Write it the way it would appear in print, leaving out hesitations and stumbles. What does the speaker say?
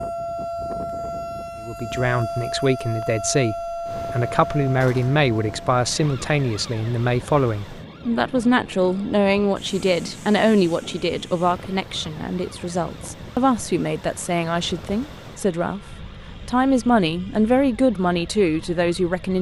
He would be drowned next week in the Dead Sea, and a couple who married in May would expire simultaneously in the May following. That was natural, knowing what she did, and only what she did, of our connection and its results. Of us who made that saying, I should think, said Ralph. Time is money, and very good money too, to those who reckon